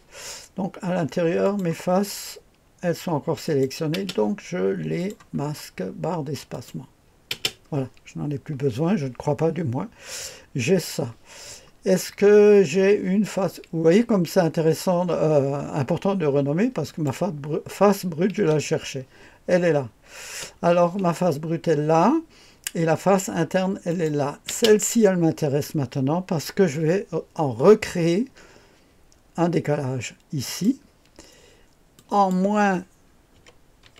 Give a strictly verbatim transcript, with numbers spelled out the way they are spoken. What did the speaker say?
Donc à l'intérieur, mes faces, elles sont encore sélectionnées, donc je les masque, barre d'espacement. Voilà, je n'en ai plus besoin, je ne crois pas du moins. J'ai ça. Est-ce que j'ai une face... Vous voyez comme c'est intéressant, euh, important de renommer, parce que ma face, br face brute, je la cherchais. Elle est là. Alors ma face brute est là, et la face interne, elle est là. Celle-ci, elle m'intéresse maintenant, parce que je vais en recréer un décalage ici. En moins